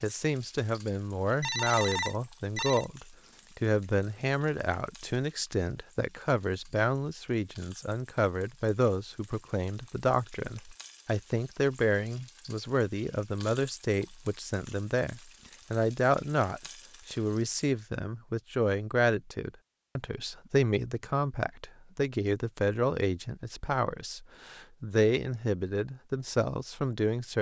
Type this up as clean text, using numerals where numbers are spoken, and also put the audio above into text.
It seems to have been more malleable than gold, to have been hammered out to an extent that covers boundless regions uncovered by those who proclaimed the doctrine. I think their bearing was worthy of the mother state which sent them there, and I doubt not she will receive them with joy and gratitude. They made the compact. They gave the federal agent its powers. They inhibited themselves from doing certain